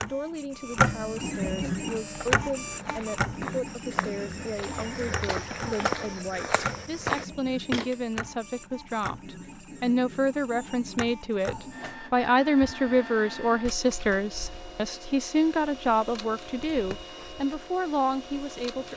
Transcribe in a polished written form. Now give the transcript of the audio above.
The door leading to the tower stairs was open, and at the foot of the stairs lay Uncle's book, limp and white. This explanation given, the subject was dropped, and no further reference made to it by either Mr. Rivers or his sisters. He soon got a job of work to do, and before long he was able to